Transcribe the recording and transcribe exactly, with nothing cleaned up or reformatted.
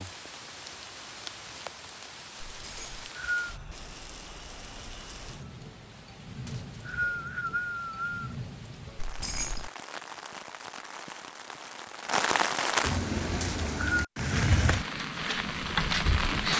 (no speech)